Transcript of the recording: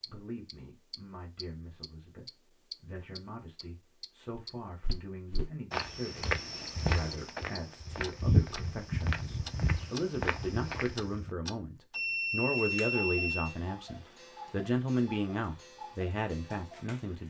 Believe me, my dear Miss Elizabeth, that your modesty, so far from doing you any disservice, rather adds to your other perfections. Elizabeth did not quit her room for a moment, nor were the other ladies often absent. The gentlemen being out, they had, in fact, nothing to